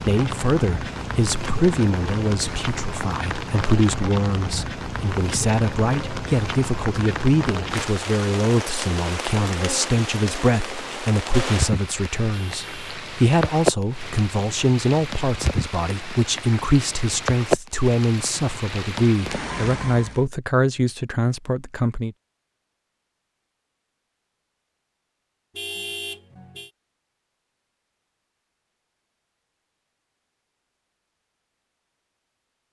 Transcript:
Nay, further, his privy member was putrefied and produced worms, and when he sat upright, he had a difficulty of breathing, which was very loathsome on account of the stench of his breath and the quickness of its returns. He had also convulsions in all parts of his body, which increased his strength to an insufferable degree. I recognized both the cars used to transport the company.